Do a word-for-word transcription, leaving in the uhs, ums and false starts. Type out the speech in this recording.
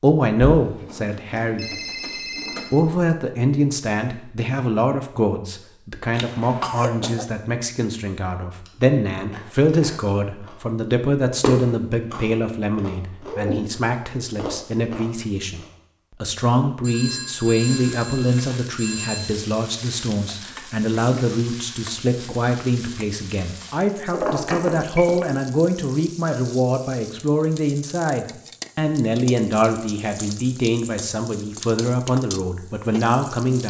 "Oh, I know," said Harry. "Over at the Indian stand they have a lot of gourds, the kind of mock oranges that Mexicans drink out of." Then Nan filled his gourd from the dipper that stood in the big pail of lemonade, and he smacked his lips in appreciation. A strong breeze swaying the upper limbs of the tree had dislodged the stones and allowed the roots to slip quietly into place again. "I've helped discover that hole, and I'm going to reap my reward by exploring the inside." And Nellie and Dorothy had been detained by somebody further up on the road, but were now coming down